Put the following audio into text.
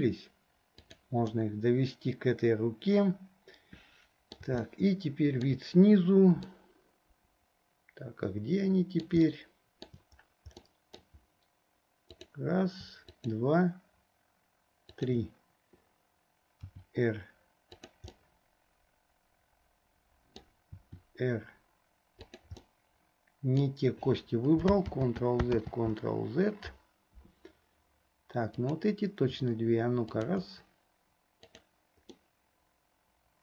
Можно их довести к этой руке. Так, и теперь вид снизу. Так, а где они теперь? Раз, два, три. R. Не те кости выбрал. Ctrl-Z, Ctrl-Z. Так, ну вот эти точно две. А ну-ка, раз.